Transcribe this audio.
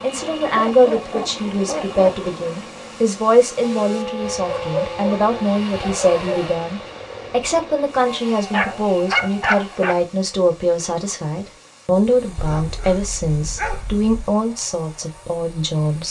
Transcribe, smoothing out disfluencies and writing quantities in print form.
Instead of the anger with which he was prepared to begin, his voice involuntarily softened, and without knowing what he said, he began, "Except when the country has been proposed and you thought it politeness to appear satisfied, wandered about ever since, doing all sorts of odd jobs.